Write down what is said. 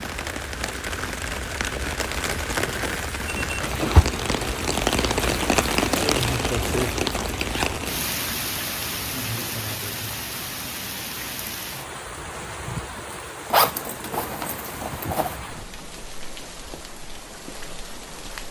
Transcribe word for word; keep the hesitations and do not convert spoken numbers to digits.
(no speech)